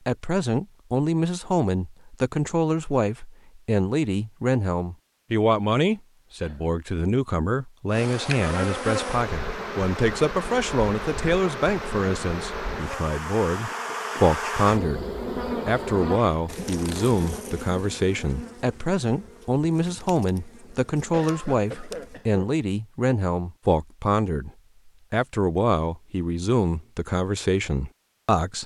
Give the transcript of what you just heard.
At present only Mrs. Homan, the controller's wife, and Lady Rehnhjelm." "You want money?" said Borg to the newcomer, laying his hand on his breast pocket. "One takes up a fresh loan at the Tailors' Bank, for instance," replied Borg. Falk pondered. After a while he resumed the conversation. "At present only Mrs. Homan, the controller's wife, and Lady Rehnhjelm." Falk pondered. After a while he resumed the conversation. "Ox